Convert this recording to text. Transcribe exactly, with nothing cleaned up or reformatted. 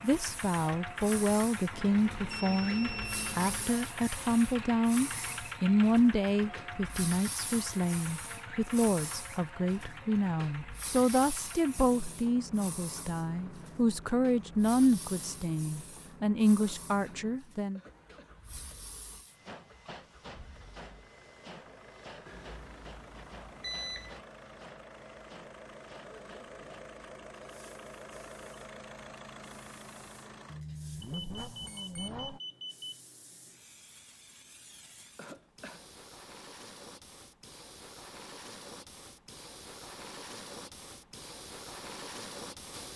This vow full well the king performed. After at Humbledown, in one day fifty knights were slain, with lords of great renown. So thus did both these nobles die, whose courage none could stain. An English archer then